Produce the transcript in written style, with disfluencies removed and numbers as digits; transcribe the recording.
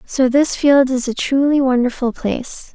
So this field is a truly wonderful place.